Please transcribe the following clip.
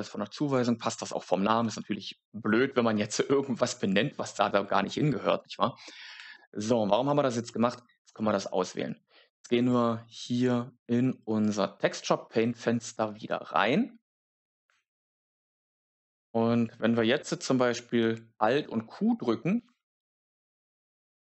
von der Zuweisung passt, das auch vom Namen. Ist natürlich blöd, wenn man jetzt irgendwas benennt, was da gar nicht hingehört, nicht wahr? So, warum haben wir das jetzt gemacht? Jetzt können wir das auswählen. Jetzt gehen wir hier in unser Texture Paint Fenster wieder rein. Und wenn wir jetzt zum Beispiel Alt und Q drücken,